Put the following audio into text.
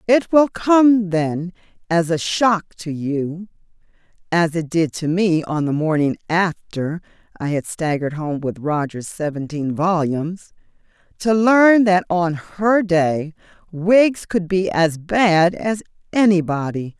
It will come then as a shock to you, as it did to me on the morning after I had staggered home with Roger's 17 volumes, to learn that on her day, wigs could be as bad as anybody